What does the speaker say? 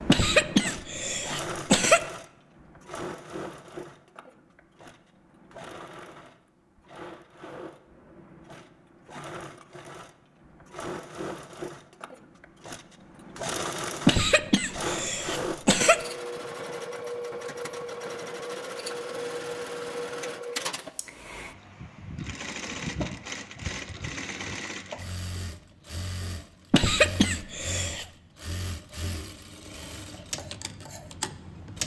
(no speech)